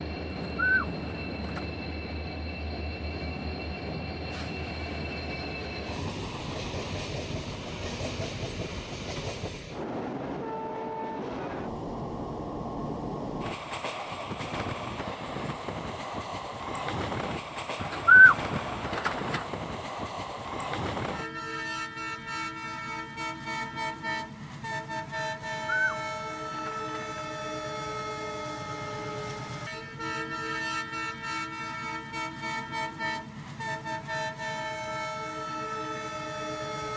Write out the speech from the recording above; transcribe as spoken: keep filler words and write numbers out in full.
(no speech)